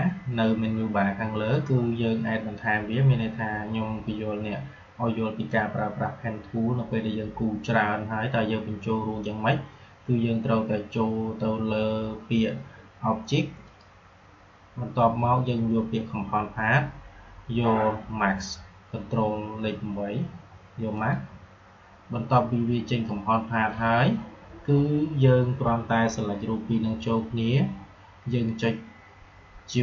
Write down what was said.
nơi menu bar khang lỡ cứ dương ai bằng thang biết mình tha nhung cái vô nè ôi vô pika pra pen thú nó về để dương cụ tràn hái tại giờ mình cho luôn chẳng mấy cứ dương trâu tại cho tàu lơ bịa object mình tọt máu dương vô việc compound path vô max control lệch mấy vô max mình tọt bv trên compound path hái cứ dương còn tay sẽ là chụp pin năng châu nghĩa dương check